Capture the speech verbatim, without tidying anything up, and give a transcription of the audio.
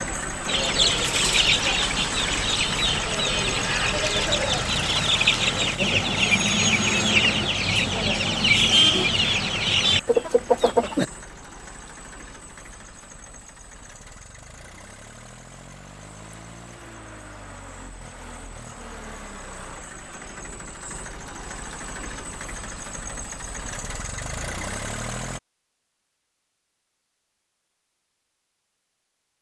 (no speech)